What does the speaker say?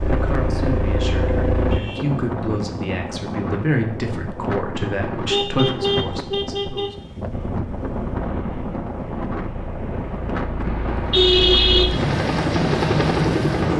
Carl soon reassured her that a few good blows of the axe revealed a very different core to that which Teufelsforce once opposed.